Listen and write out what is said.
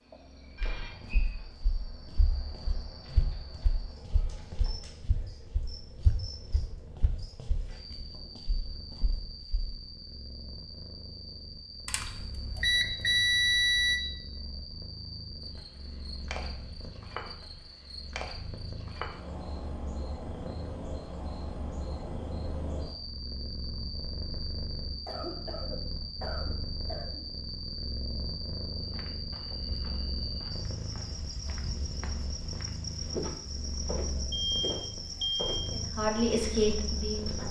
Hardly escaped being